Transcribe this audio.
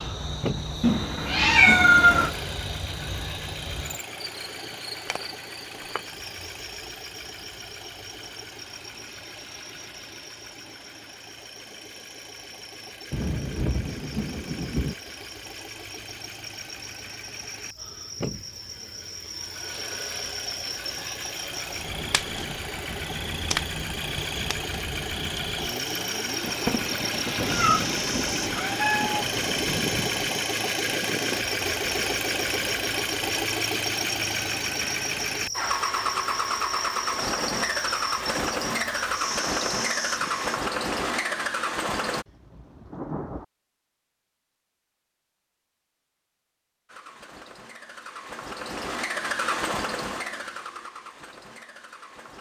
(no speech)